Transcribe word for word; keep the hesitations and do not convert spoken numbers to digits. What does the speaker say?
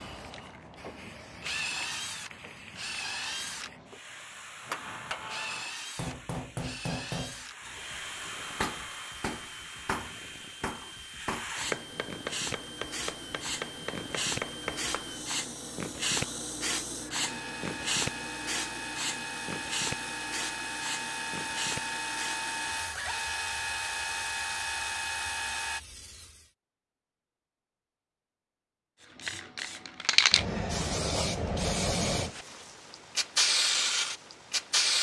(no speech)